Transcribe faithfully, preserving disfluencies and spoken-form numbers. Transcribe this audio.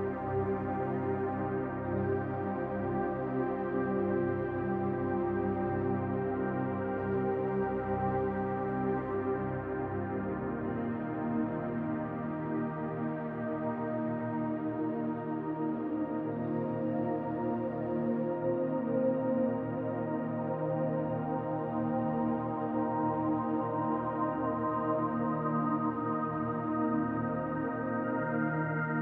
(no speech)